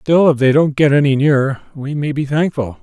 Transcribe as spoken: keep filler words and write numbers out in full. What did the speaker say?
Still, if they don't get any nearer, we may be thankful.